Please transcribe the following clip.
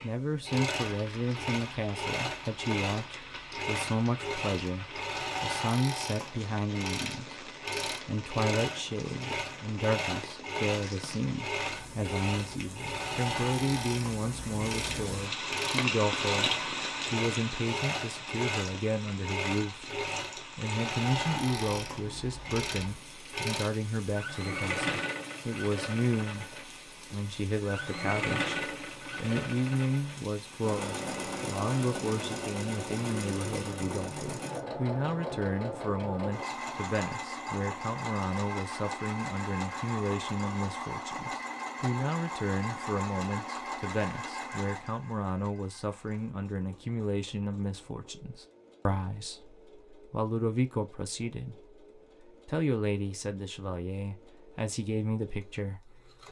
Never since the residents in the castle had she watched with so much pleasure. The sun set behind the eaves, and twilight shade and darkness veiled the scene as on this evening. Tranquility being once more restored to Udolpho, who was impatient to secure her again under his roof, and had commissioned Ugo to assist Bertrand in guarding her back to the castle. It was noon when she had left the cottage, and the evening was closed, long before she came within the neighborhood of Udolpho. We now return for a moment to Venice, where Count Morano was suffering under an accumulation of misfortunes. Rise. While Ludovico proceeded. "Tell your lady," said the Chevalier, as he gave me the picture,